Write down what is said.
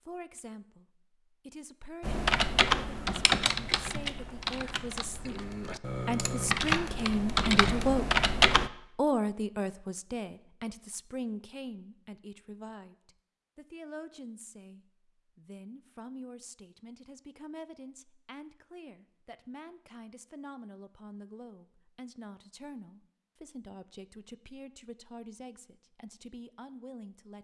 For example, it is a Persian to say that the earth was asleep, and the spring came and it awoke. Or the earth was dead, and the spring came and it revived. The theologians say, then from your statement it has become evident and clear that mankind is phenomenal upon the globe, and not eternal. An object which appeared to retard his exit, and to be unwilling to let